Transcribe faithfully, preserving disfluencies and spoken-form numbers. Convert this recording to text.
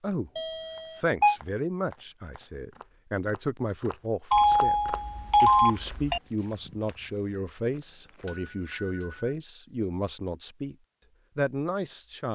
"Oh, thanks very much," I said, and I took my foot off the step. "If you speak, you must not show your face, or if you show your face, you must not speak." That nice child